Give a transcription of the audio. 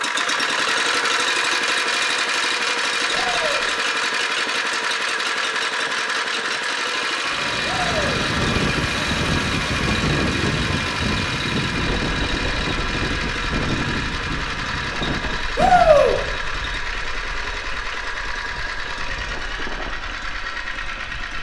(no speech)